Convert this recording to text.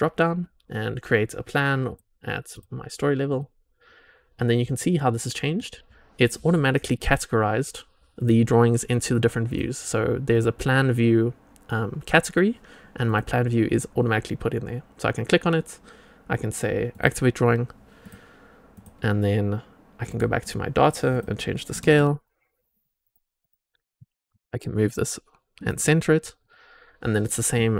dropdown and create a plan at my story level. And then you can see how this has changed. It's automatically categorized the drawings into the different views. So there's a plan view category, and my plan view is automatically put in there. So I can click on it, I can say activate drawing, and then I can go back to my data and change the scale. I can move this and center it, and then it's the same